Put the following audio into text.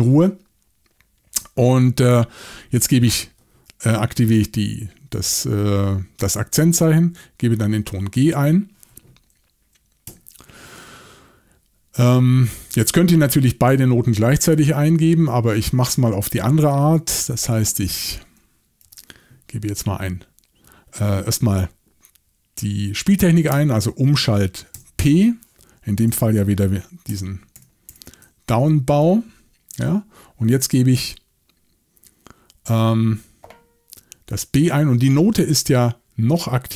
Ruhe. Und jetzt aktiviere ich das Akzentzeichen, gebe dann den Ton G ein. Jetzt könnt ihr natürlich beide Noten gleichzeitig eingeben, aber ich mache es mal auf die andere Art. Das heißt, ich gebe jetzt mal erstmal die Spieltechnik ein, also Umschalt P, in dem Fall ja wieder diesen Downbau. Ja? Und jetzt gebe ich das B ein und die Note ist ja noch aktiv.